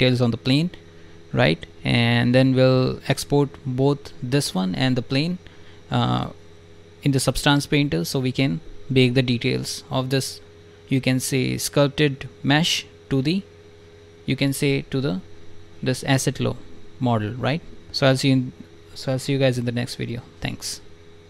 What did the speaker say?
tails on the plane, right? And then we'll export both this one and the plane in the Substance Painter, so we can bake the details of this, you can say, sculpted mesh to the, you can say, to the this asset flow model, right? So I'll see you guys in the next video. Thanks.